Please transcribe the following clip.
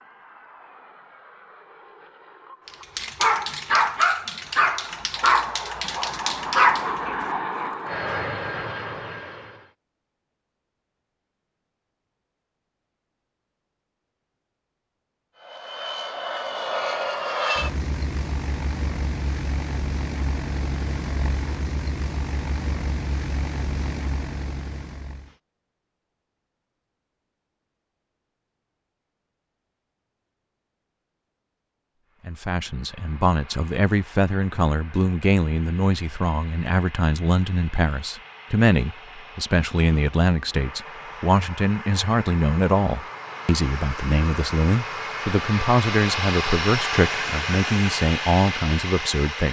And fashions and bonnets of every feather and color bloom gaily in the noisy throng and advertise London and Paris. To many, especially in the Atlantic states, Washington is hardly known at all. Easy about the name of this lily, for the compositors have a perverse trick of making me say all kinds of absurd things.